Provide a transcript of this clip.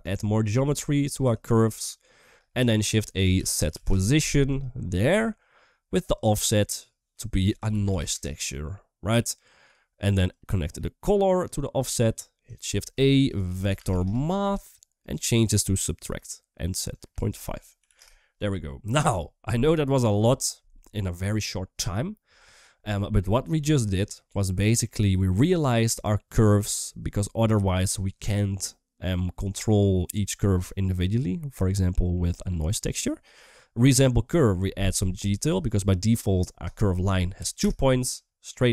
add more geometry to our curves, and then Shift A, set position there with the offset to be a noise texture, right? And then connect the color to the offset, hit Shift A, vector math, and change this to subtract and set 0.5. There we go. Now, I know that was a lot in a very short time, but what we just did was basically we realized our curves, because otherwise we can't control each curve individually, for example with a noise texture. Resample curve, we add some detail, because by default a curved line has 2 points, straight